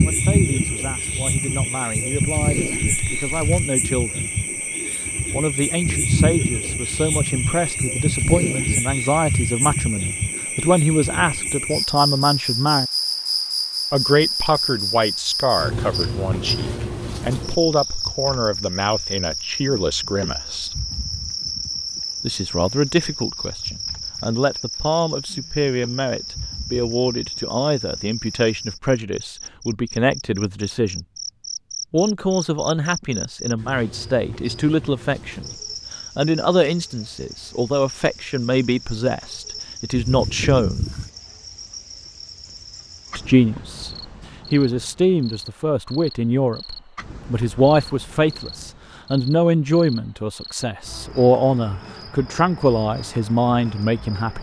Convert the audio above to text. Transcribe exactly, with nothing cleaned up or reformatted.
My savings was asked why he did not marry. He replied, because I want no children. One of the ancient sages was so much impressed with the disappointments and anxieties of matrimony that when he was asked at what time a man should marry, a great puckered white scar covered one cheek and pulled up a corner of the mouth in a cheerless grimace. This is rather a difficult question, and let the palm of superior merit be awarded to either, the imputation of prejudice would be connected with the decision. One cause of unhappiness in a married state is too little affection, and in other instances, although affection may be possessed, it is not shown. Genius. He was esteemed as the first wit in Europe, but his wife was faithless, and no enjoyment or success or honour could tranquillize his mind and make him happy.